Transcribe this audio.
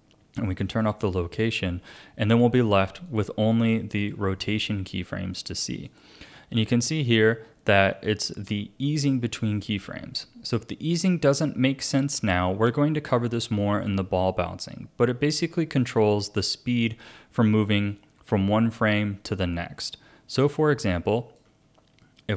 and we can turn off the location, and then we'll be left with only the rotation keyframes to see. And you can see here that it's the easing between keyframes. So if the easing doesn't make sense now, we're going to cover this more in the ball bouncing, but it basically controls the speed from moving from one frame to the next. So for example,